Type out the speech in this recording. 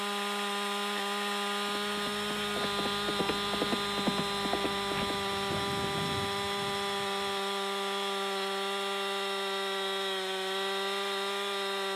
(no speech)